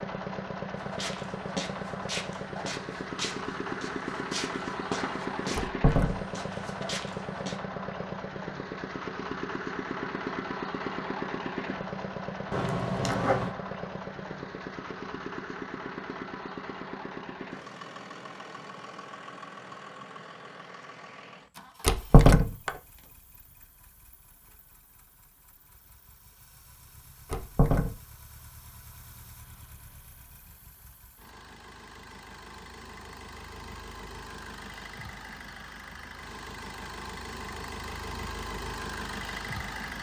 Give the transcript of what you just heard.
(no speech)